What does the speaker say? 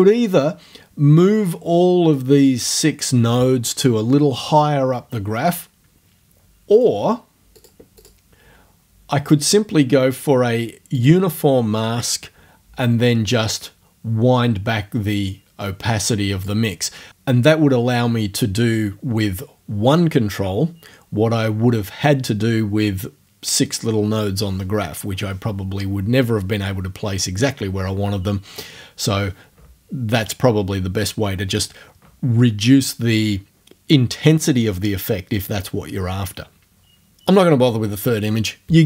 would either move all of these 6 nodes to a little higher up the graph, or I could simply go for a uniform mask and then just wind back the opacity of the mix. And that would allow me to do with one control what I would have had to do with 6 little nodes on the graph, which I probably would never have been able to place exactly where I wanted them. So that's probably the best way to just reduce the intensity of the effect if that's what you're after. I'm not going to bother with the third image. You